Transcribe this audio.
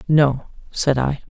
"No," said I.